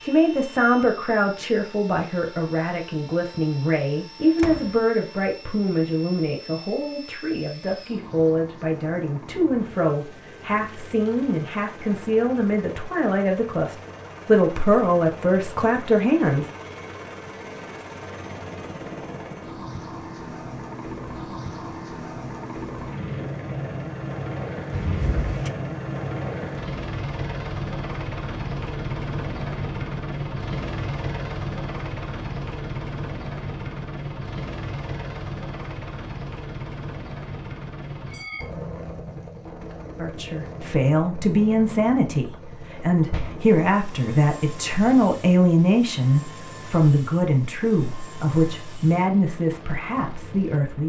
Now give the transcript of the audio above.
She made the somber crowd cheerful by her erratic and glistening ray, even as a bird of bright plumage illuminates a whole tree of dusky foliage by darting to and fro, half seen and half concealed amid the twilight of the cluster. Little Pearl at first clapped her hands. Fail to be insanity, and hereafter that eternal alienation from the good and true, of which madness is perhaps the earthly